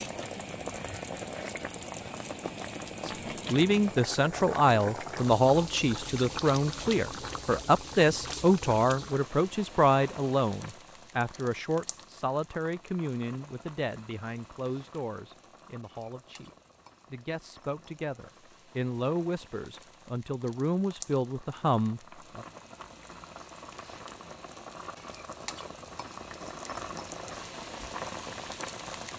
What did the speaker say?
leaving the central aisle from the Hall of Chiefs to the throne clear, for up this Otar would approach his bride alone, after a short solitary communion with the dead behind closed doors in the Hall of Chiefs. The guests spoke together in low whispers until the room was filled with the hum of